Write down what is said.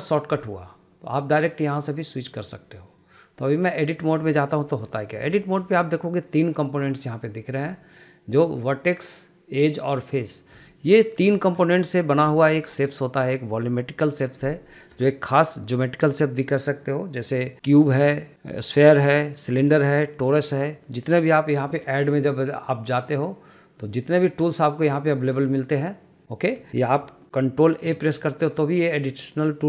Shortcut हुआ, तो आप डायरेक्ट यहाँ से भी स्विच कर सकते हो। तो अभी मैं एडिट मोड में जाता हूँ तो होता है क्या, एडिट मोड पे आप देखोगे 3 कंपोनेंट्स यहाँ पे दिख रहे हैं, जो वर्टेक्स, एज और फेस। ये 3 कंपोनेंट से बना हुआ एक शेप्स होता है। एक वॉल्यूमेट्रिकल शेप्स है जो एक खास ज्योमेट्रिकल शेप भी कर सकते हो, जैसे क्यूब है, स्फेयर है, सिलेंडर है, टोरस है। जितने भी आप यहाँ पे ऐड में जब आप जाते हो तो जितने भी टूल्स आपको यहाँ पे अवेलेबल मिलते हैं, ओके, या आप कंट्रोल A प्रेस करते हो तो भी ये एडिशनल टूल